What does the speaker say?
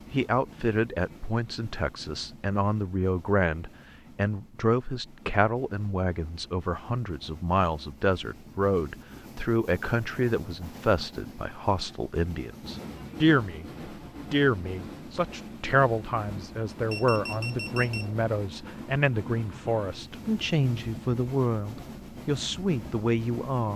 He outfitted at points in Texas and on the Rio Grande, and drove his cattle and wagons over hundreds of miles of desert road through a country that was infested by hostile Indians. Dear me, such terrible times as there were on the green meadows and in the green forest. I'll change you for the world. You're sweet the way you are.